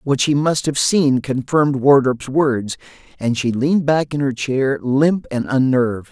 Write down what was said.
What she must have seen confirmed Wardrop's words, and she leaned back in her chair, limp and unnerved.